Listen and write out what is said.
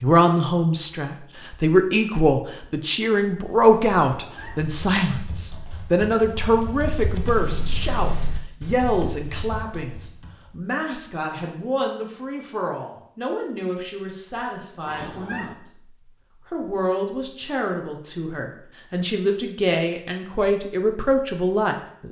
were on the home stretch. They were equal. The cheering broke out. Then silence. Then another terrific burst. Shouts, yells, and clappings. Mascot had won the free-for-all. No one knew if she were satisfied or not. Her world was charitable to her, and she lived a gay and quite irreproachable life.